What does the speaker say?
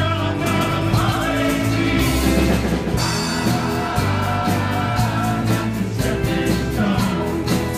(no speech)